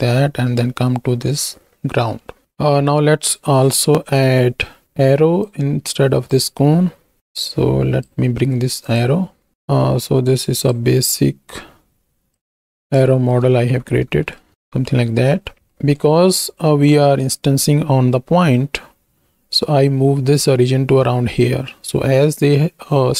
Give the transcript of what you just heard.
that and then come to this ground. Now let's also add arrow instead of this cone. So let me bring this arrow. So this is a basic arrow model I have created, something like that. Because we are instancing on the point, so I move this origin to around here. So as they